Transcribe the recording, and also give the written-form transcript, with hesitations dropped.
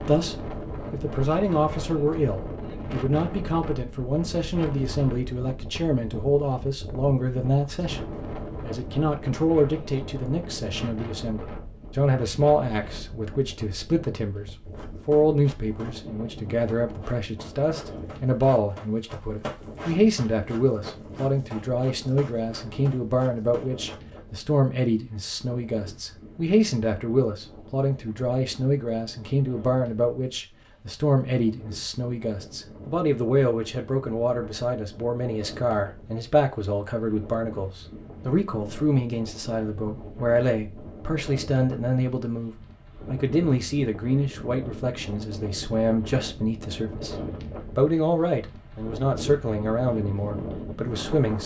Thus, if the presiding officer were ill, he would not be competent for one session of the assembly to elect a chairman to hold office longer than that session, as it cannot control or dictate to the next session of the assembly. John had a small axe with which to split the timbers, 4 old newspapers in which to gather up the precious dust, and a bottle in which to put it. We hastened after Willis, plodding through dry, snowy grass, and came to a barn about which the storm eddied in snowy gusts. We hastened after Willis, plodding through dry, snowy grass, and came to a barn about which the storm eddied in snowy gusts. The body of the whale which had broken water beside us bore many a scar, and his back was all covered with barnacles. The recoil threw me against the side of the boat, where I lay, partially stunned and unable to move. I could dimly see the greenish-white reflections as they swam just beneath the surface. Boating all right, and was not circling around anymore, but was swimming